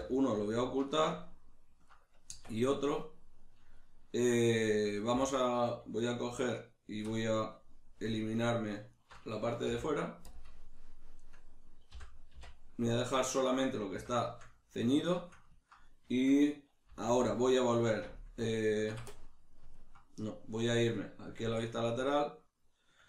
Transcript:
Uno lo voy a ocultar y otro voy a coger y voy a eliminarme la parte de fuera. Me voy a dejar solamente lo que está ceñido y ahora voy a volver, voy a irme aquí a la vista lateral